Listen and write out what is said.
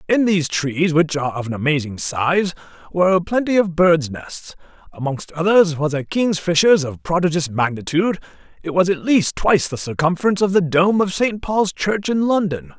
In these trees, which are of an amazing size, were plenty of birds' nests. Amongst others was a king's fishers of prodigious magnitude. It was at least twice the circumference of the dome of St. Paul's Church in London.